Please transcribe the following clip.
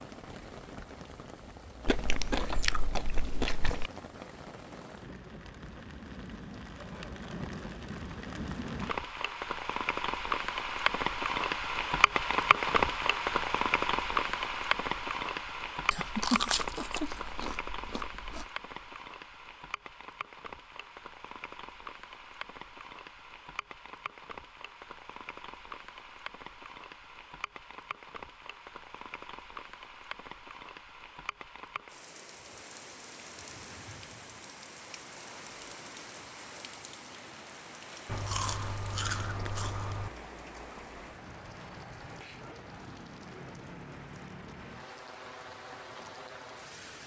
(no speech)